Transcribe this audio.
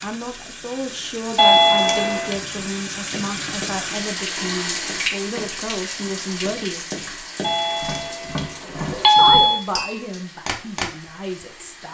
I'm not so sure that I didn't give to him as much as I ever did to me. Well, even if so, he wasn't worthy of it. Child buy him, but he denies it.